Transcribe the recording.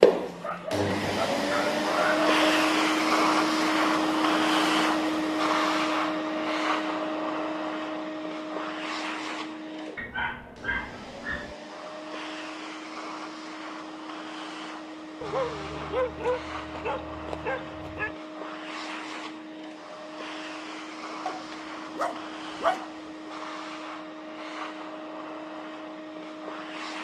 (no speech)